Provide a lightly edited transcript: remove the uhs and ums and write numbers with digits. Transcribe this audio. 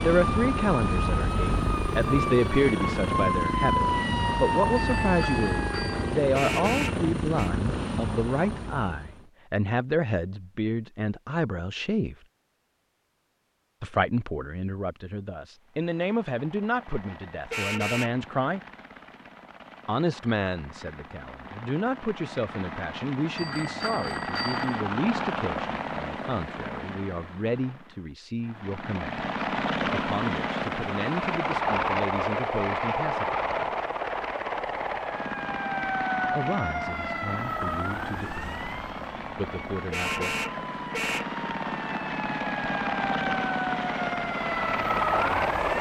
There are 3 calendars at our gate. At least they appear to be such by their habit. But what will surprise you is, they are all 3 blind of the right eye, and have their heads, beards, and eyebrows shaved. The frightened porter interrupted her thus. In the name of heaven, do not put me to death for another man's crime. Honest man, said the calender, do not put yourself in a passion. We should be sorry to give you the least occasion. On the contrary, we are ready to receive your command. Upon which, to put an end to the dispute, the ladies interposed and pacified. Arise, it is time for you to depart. But the porter not there.